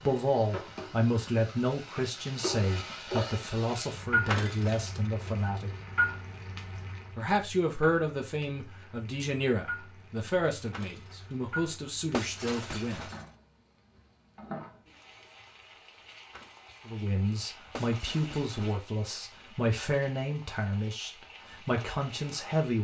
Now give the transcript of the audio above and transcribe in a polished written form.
Above all, I must let no Christian say that the philosopher dared less than the fanatic. Perhaps you have heard of the fame of Deianira, the fairest of maidens, whom a host of suitors strove to win. Winds, my pupils worthless, my fair name tarnished, my conscience heavy